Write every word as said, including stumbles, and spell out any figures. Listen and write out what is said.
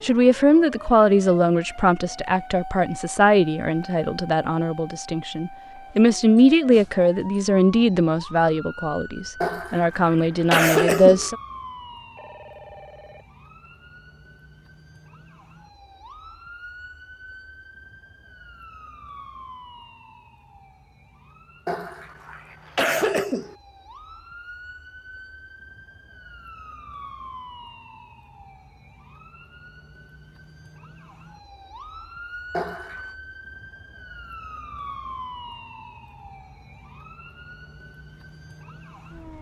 Should we affirm that the qualities alone which prompt us to act our part in society are entitled to that honorable distinction, it must immediately occur that these are indeed the most valuable qualities, and are commonly denominated as